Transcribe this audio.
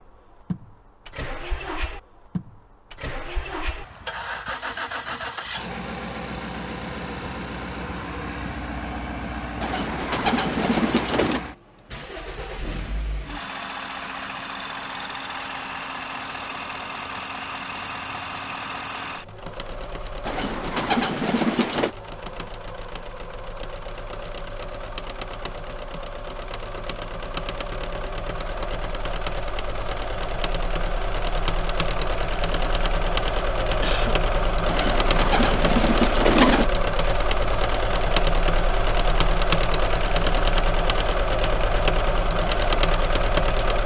(no speech)